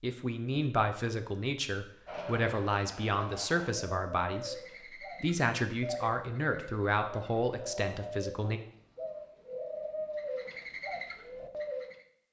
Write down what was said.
if we mean by physical nature whatever lies beyond the surface of our bodies, these attributes are inert throughout the whole extent of physical nature.